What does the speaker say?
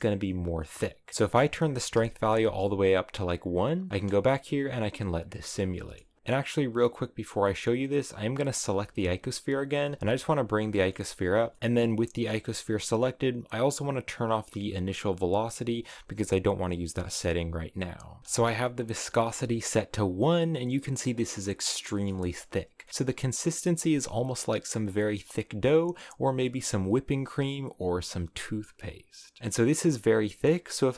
going to be more thick. So if I turn the strength value all the way up to like 1, I can go back here and I can let this simulate. And actually real quick before I show you this, I'm going to select the icosphere again, and I just want to bring the icosphere up. And then with the icosphere selected, I also want to turn off the initial velocity because I don't want to use that setting right now. So I have the viscosity set to 1, and you can see this is extremely thick. So the consistency is almost like some very thick dough, or maybe some whipping cream or some toothpaste. And so this is very thick, so if